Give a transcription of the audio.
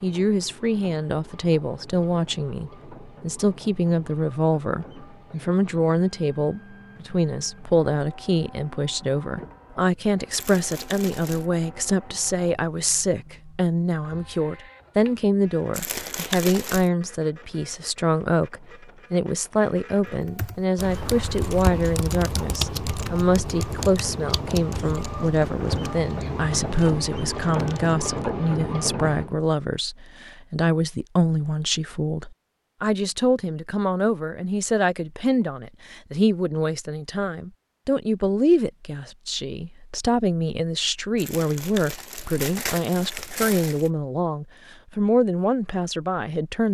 He drew his free hand off the table, still watching me, and still keeping up the revolver, and from a drawer in the table between us, pulled out a key and pushed it over. I can't express it any other way except to say I was sick, and now I'm cured. Then came the door, a heavy, iron-studded piece of strong oak, and it was slightly open, and as I pushed it wider in the darkness, a musty, close smell came from whatever was within. I suppose it was common gossip that Nita and Spragg were lovers, and I was the only one she fooled. I just told him to come on over, and he said I could depend on it, that he wouldn't waste any time. "Don't you believe it?" gasped she, stopping me in the street where we were. "Pretty?" I asked, hurrying the woman along, for more than one passerby had turned